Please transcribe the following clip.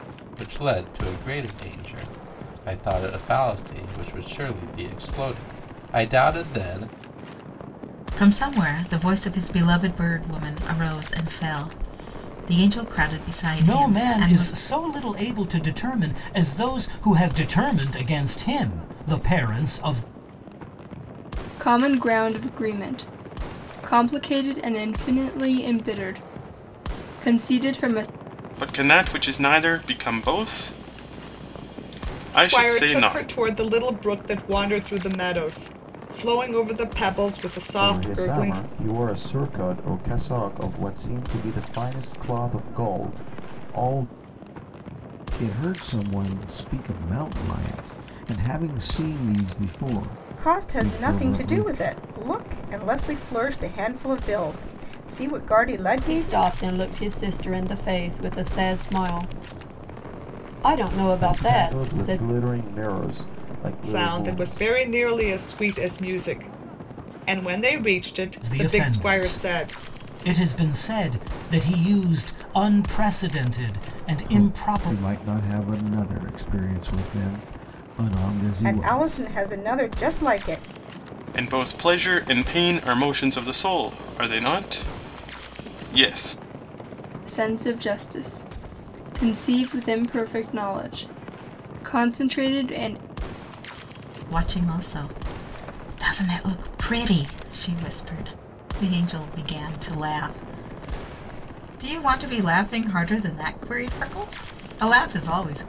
which led to a greater danger. I thought it a fallacy, which would surely be exploding. I doubted then. From somewhere, the voice of his beloved bird woman arose and fell. The angel crowded beside him. No man is so little able to determine as those who have determined against him, the parents of... Common ground of agreement. Complicated and infinitely embittered. Conceded from a... But can that which is neither become both? I should say not. Squire took her toward the little brook that wandered through the meadows, flowing over the pebbles with a soft gurgling... You wore a surcoat or cassock of what seemed to be the finest cloth of gold. He heard someone speak of mountain lions, and having seen these before... Cost has nothing to do with it. Look, and Leslie flourished a handful of bills. See what Gardy Ludgate... He stopped and looked his sister in the face with a sad smile. I don't know about that, said... glittering mirrors, like sound that was very nearly as sweet as music. And when they reached it, the big squire said... It has been said that he used unprecedented and improper... He might not have another experience with them, unarmed as he was. And Allison has another just like it. And both pleasure and pain are motions of the soul, are they not? Yes. Sense of justice. Conceived with imperfect knowledge. Concentrated and... Watching also. Doesn't it look pretty? She whispered. The angel began to laugh. Do you want to be laughing harder than that? Queried Freckles. A laugh is always